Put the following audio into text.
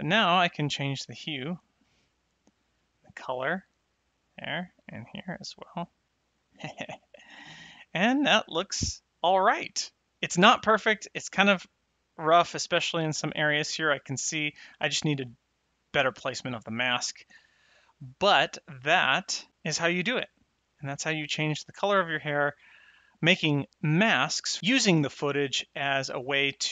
But now I can change the hue, the color, there and here as well. And that looks all right. It's not perfect. It's kind of rough, especially in some areas here. I can see I just need a better placement of the mask. But that is how you do it. And that's how you change the color of your hair, making masks using the footage as a way